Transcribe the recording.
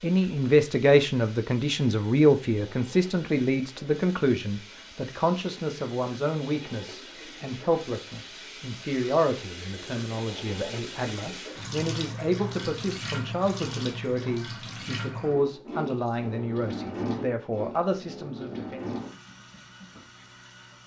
Any investigation of the conditions of real fear consistently leads to the conclusion that consciousness of one's own weakness and helplessness, inferiority in the terminology of Adler, when it is able to persist from childhood to maturity, is the cause underlying the neuroses, and therefore other systems of defense